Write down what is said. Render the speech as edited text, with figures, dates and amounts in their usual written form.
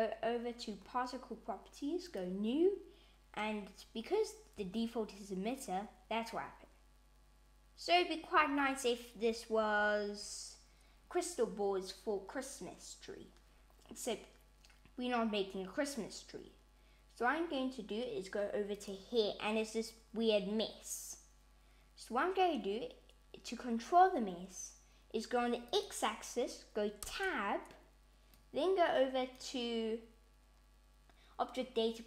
Go over to particle properties, go new, and because the default is emitter, that's what happened. So it'd be quite nice if this was crystal balls for Christmas tree, except we're not making a Christmas tree. So what I'm going to do is go over to here, and it's this weird mess. So what I'm going to do to control the mess is go on the x-axis, go tab, then go over to object data